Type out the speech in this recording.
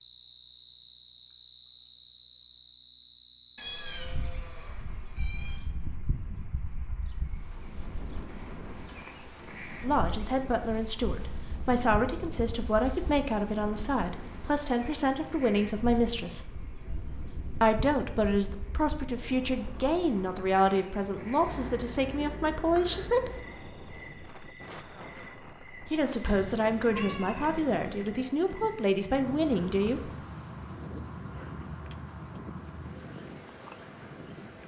Lodge is head butler and steward. My salary consists of what I could make out of it on the side, plus 10% of the winnings of my mistress. I don't, but it is the prospect of future gain, not the reality of present losses, that has taken me off my poise just then. You don't suppose that I am going to risk my popularity with these Newport ladies by winning, do you?